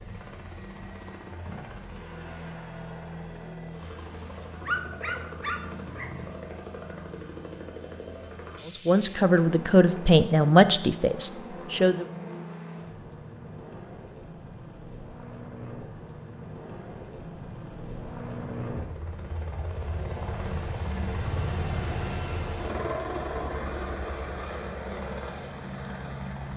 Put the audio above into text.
Once covered with a coat of paint now much defaced, showed the